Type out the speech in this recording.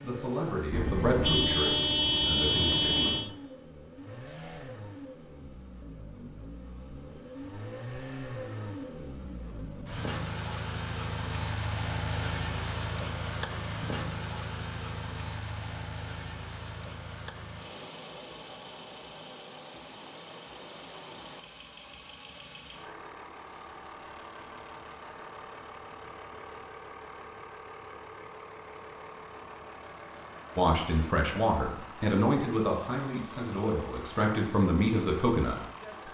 The celebrity of the breadfruit tree and the toothpick. Washed in fresh water and anointed with a highly scented oil extracted from the meat of the coconut.